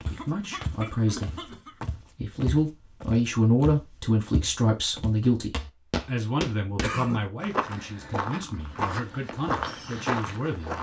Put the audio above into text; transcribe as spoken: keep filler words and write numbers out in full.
Much I praise thee. If little, I issue an order to inflict stripes on the guilty. As one of them will become my wife when she has convinced me, by her good conduct, that she is worthy of